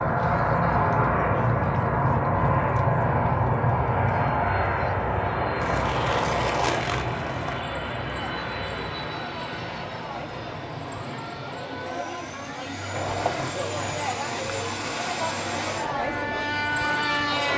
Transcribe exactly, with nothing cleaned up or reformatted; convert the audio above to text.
(no speech)